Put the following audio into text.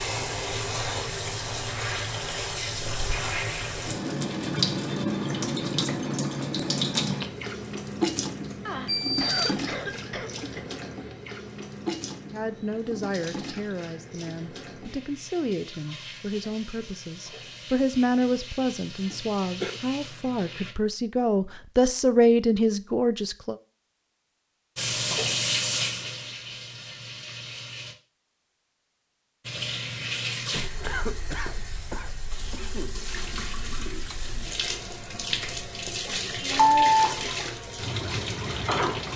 Had no desire to terrorize the man, but to conciliate him for his own purposes, for his manner was pleasant and suave. How far could Percy go, thus arrayed in his gorgeous clothes?